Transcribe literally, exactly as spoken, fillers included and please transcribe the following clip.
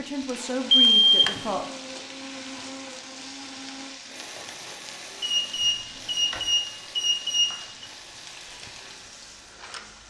Merchant was so grieved at the thought